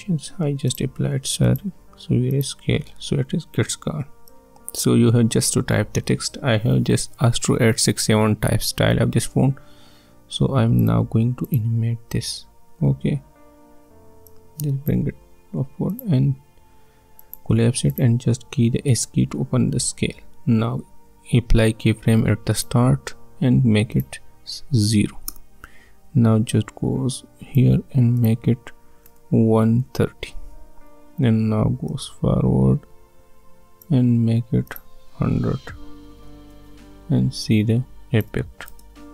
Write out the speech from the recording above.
since I just applied sir, so here is scale, so it is gets card. So you have just to type the text. I have just asked to add 6-7 type style of this font, so I'm now going to animate this. Okay, just bring it upward and collapse it and just key the S key to open the scale. Now apply keyframe at the start and make it 0. Now just goes here and make it 130, and now goes forward and make it 100 and see the effect.